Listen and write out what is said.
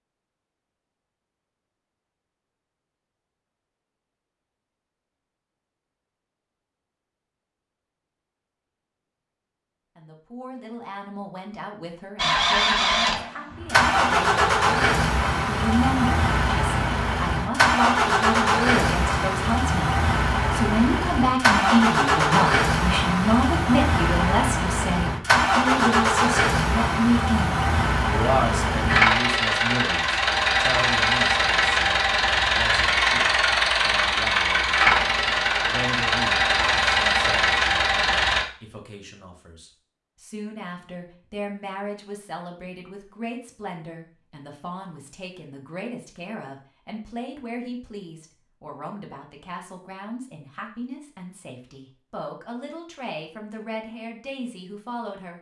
And the poor little animal went out with her and told her as happy as remember, I must watch the little bird against those huntsmen. So when you come back in the evening to walk, you should not admit you unless you say, "Dear little sister, let me in." You are spending useless minutes telling the nonsense. If occasion offers. Soon after, their marriage was celebrated with great splendor, and the fawn was taken the greatest care of, and played where he pleased, or roamed about the castle grounds in happiness and safety. Spoke a little tray from the red-haired Daisy who followed her.